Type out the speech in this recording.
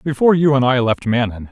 Before you and I left Manon,